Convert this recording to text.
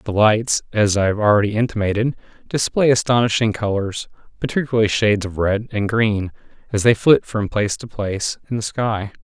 The lights, as I've already intimated, display astonishing colors, particularly shades of red and green, as they flit from place to place in the sky.